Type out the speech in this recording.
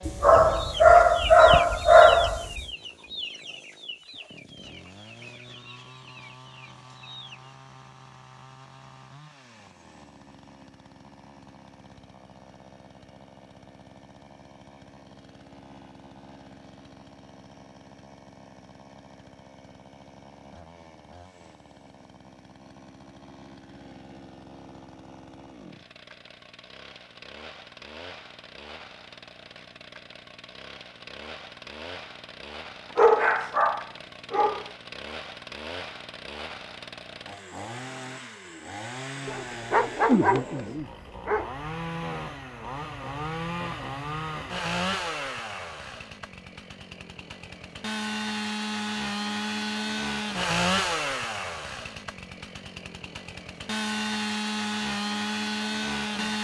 (no speech)